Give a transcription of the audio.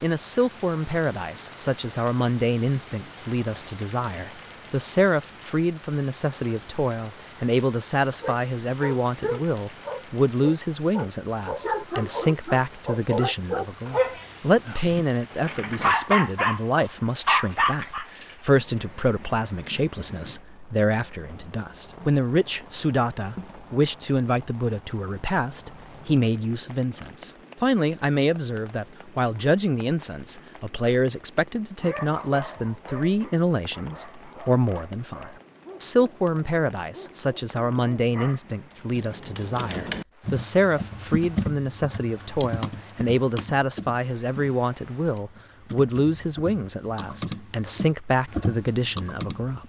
In a silkworm paradise, such as our mundane instincts lead us to desire, the seraph, freed from the necessity of toil, and able to satisfy his every want at will, would lose his wings at last, and sink back to the condition of a globe. Let pain and its effort be suspended, and life must shrink back, first into protoplasmic shapelessness, thereafter into dust. When the rich Sudatta wished to invite the Buddha to a repast, he made use of incense. Finally, I may observe that while judging the incense, a player is expected to take not less than 3 inhalations, or more than 5. Silkworm paradise, such as our mundane instincts lead us to desire, the seraph, freed from the necessity of toil, and able to satisfy his every want at will, would lose his wings at last, and sink back to the condition of a grub.